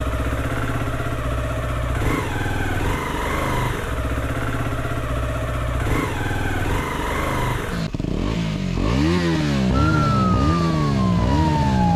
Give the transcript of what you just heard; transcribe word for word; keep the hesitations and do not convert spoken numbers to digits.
(no speech)